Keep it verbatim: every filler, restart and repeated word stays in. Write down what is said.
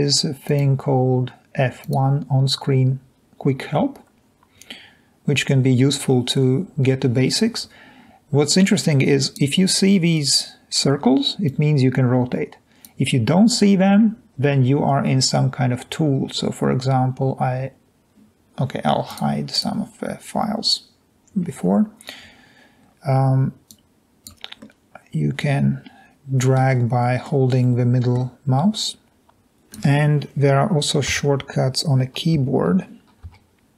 There's a thing called F one on-screen quick help, which can be useful to get the basics. What's interesting is if you see these circles, it means you can rotate. If you don't see them, then you are in some kind of tool. So for example, I, okay, I'll hide some of the files before. Um, you can drag by holding the middle mouse. And there are also shortcuts on a keyboard.